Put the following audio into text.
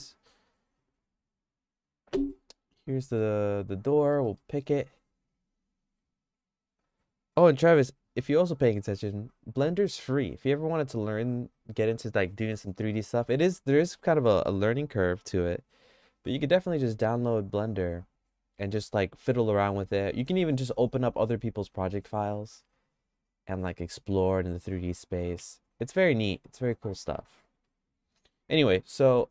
Here's the door. We'll pick it. Oh, and Travis, if you're also paying attention, Blender's free. If you ever wanted to learn, get into like doing some 3D stuff, there is kind of a learning curve to it. But you could definitely just download Blender and just like fiddle around with it. You can even just open up other people's project files and like explore it in the 3D space. It's very neat. It's very cool stuff. Anyway, so